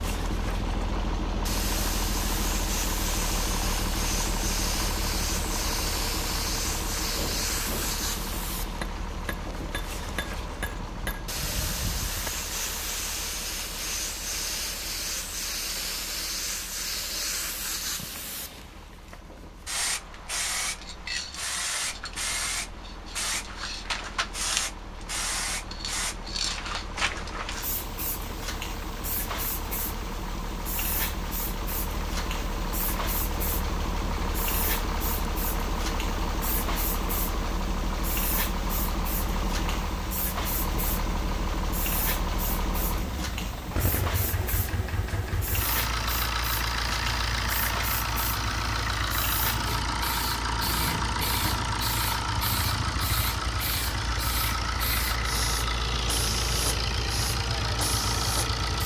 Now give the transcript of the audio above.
(no speech)